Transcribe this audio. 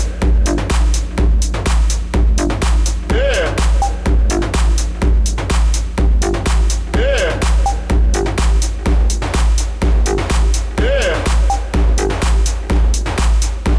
(no speech)